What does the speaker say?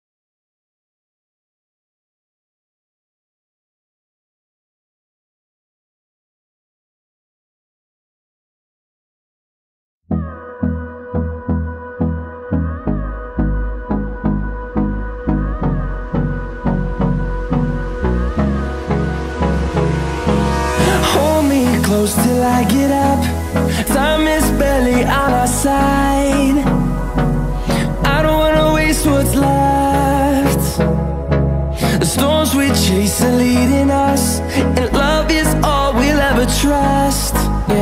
Close till I get up, time is barely on our side. I don't wanna waste what's left. The storms we chase are leading us, and love is all we'll ever trust.